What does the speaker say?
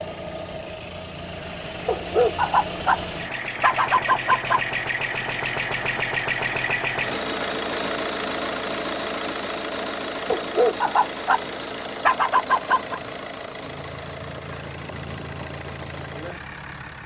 (no speech)